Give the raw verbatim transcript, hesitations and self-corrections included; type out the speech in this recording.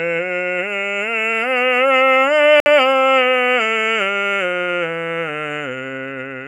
(no speech)